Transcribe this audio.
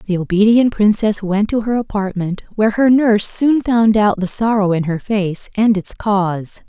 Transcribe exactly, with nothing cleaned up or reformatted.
The obedient princess went to her apartment, where her nurse soon found out the sorrow in her face and its cause.